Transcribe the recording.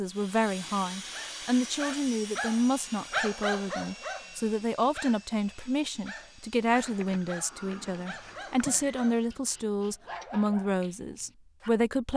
were very high, and the children knew that they must not creep over them, so that they often obtained permission to get out of the windows to each other, and to sit on their little stools among the roses, where they could play